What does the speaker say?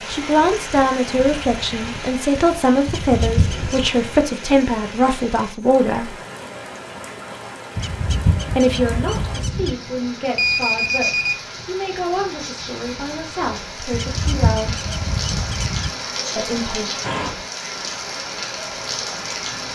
She glanced down at her reflection and settled some of the feathers which her fit of temper had ruffled out of order. And if you are not asleep when you get as far as this, you may go on with the story by yourself, perfectly well. But impatiently.